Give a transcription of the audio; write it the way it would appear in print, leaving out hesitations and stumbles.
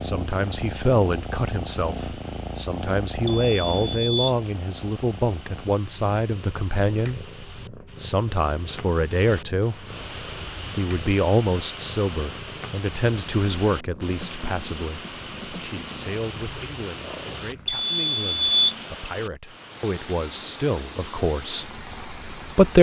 Sometimes he fell and cut himself. Sometimes he lay all day long in his little bunk at one side of the companion. Sometimes, for a day or two, he would be almost sober and attend to his work at least passively. She sailed with England, the great Captain England, the pirate. Oh, it was still, of course. But there